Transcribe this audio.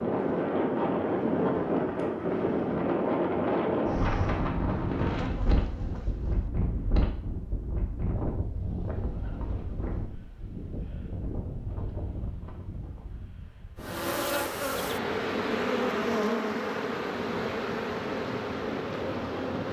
(no speech)